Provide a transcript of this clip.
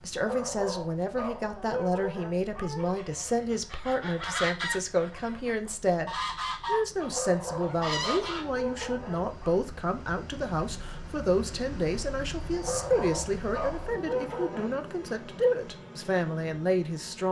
Mr. Irving says whenever he got that letter, he made up his mind to send his partner to San Francisco and come here instead. There's no sensible, valid reason why you should not both come out to the house for those 10 days, and I shall feel seriously hurt and offended if you do not consent to do it. His family and laid his strong